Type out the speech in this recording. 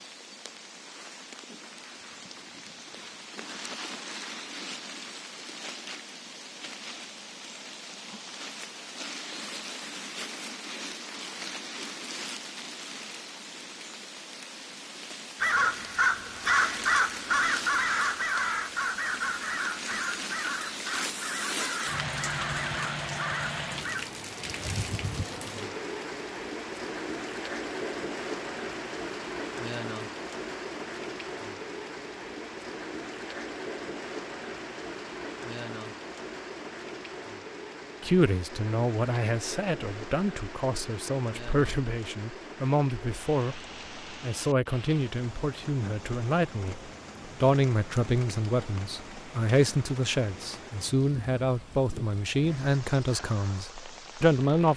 Curious to know what I have said or done to cause her so much perturbation a moment before, and so I continued to importune her to enlighten me. Donning my trappings and weapons, I hastened to the sheds, and soon had out both my machine and Kantor's cons. Gentlemen of